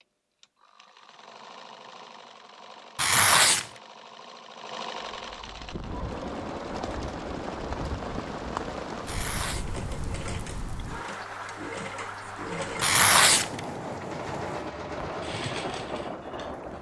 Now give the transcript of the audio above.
(no speech)